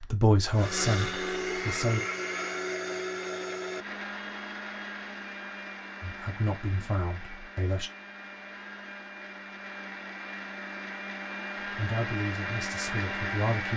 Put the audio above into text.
The boy's heart sank. He had not been found. And I believe that Mr. Spilett would rather keep